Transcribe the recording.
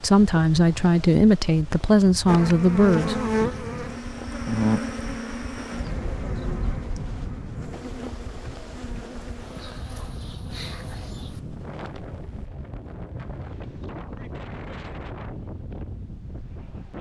Sometimes I try to imitate the pleasant songs of the birds.